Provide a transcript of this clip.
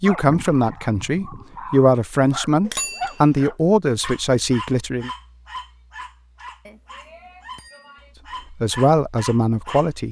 You come from that country. You are a Frenchman. And the orders which I see glittering, as well as a man of quality.